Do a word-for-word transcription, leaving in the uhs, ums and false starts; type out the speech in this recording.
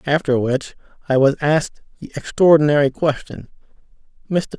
after which I was asked the extraordinary question, "Mister